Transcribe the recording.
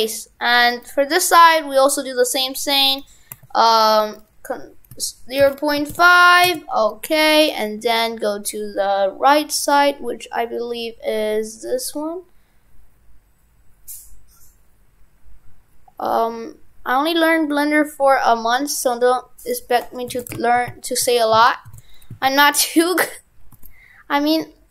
And for this side, we also do the same thing. 0.5, okay, and then go to the right side, which I believe is this one. I only learned Blender for a month, so don't expect me to say a lot. I'm not too good. I mean,